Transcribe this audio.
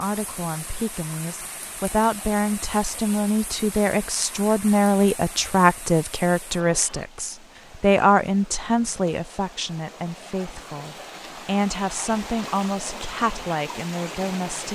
article on Pekingese without bearing testimony to their extraordinarily attractive characteristics. They are intensely affectionate and faithful, and have something almost cat-like in their domesticity